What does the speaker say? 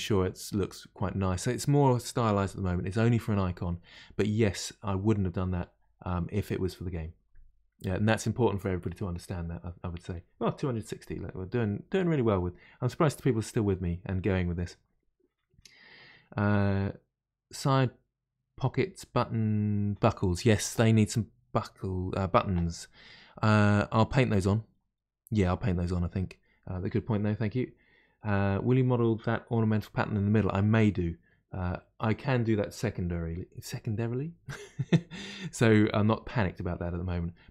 sure it looks quite nice. So it's more stylized at the moment. It's only for an icon, but yes, I wouldn't have done that if it was for the game. Yeah, and that's important for everybody to understand that, I would say. Oh, 260, like we're doing really well with. I'm surprised the people are still with me and going with this. Side pockets, button buckles. Yes, they need some buttons. I'll paint those on. Yeah, I'll paint those on, I think. A good point though, thank you. Will you model that ornamental pattern in the middle? I may do. I can do that secondarily. So I'm not panicked about that at the moment.